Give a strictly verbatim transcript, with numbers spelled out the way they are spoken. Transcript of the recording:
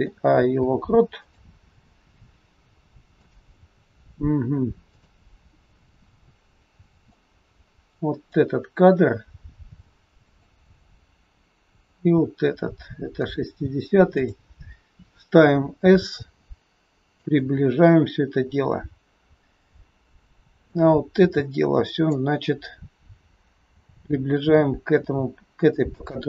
А его крут. Угу. Вот этот кадр. И вот этот. Это шестидесятый. Ставим S. Приближаем все это дело. А вот это дело все, значит, приближаем к этому, к этой показательной.